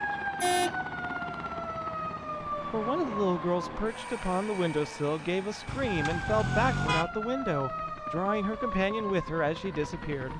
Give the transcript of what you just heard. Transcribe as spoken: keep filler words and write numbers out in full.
For one of the little girls perched upon the windowsill gave a scream and fell backward out the window, drawing her companion with her as she disappeared.